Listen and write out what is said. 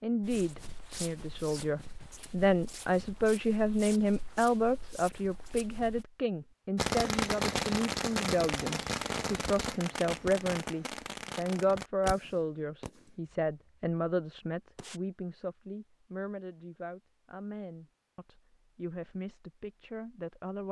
Indeed, sneered the soldier. Then I suppose you have named him Albert after your pig-headed king. Instead he rubbished the meat from the Belgians. He crossed himself reverently. Thank God for our soldiers, he said, and Mother de Smet, weeping softly, murmured a devout Amen. You have missed the picture that otherwise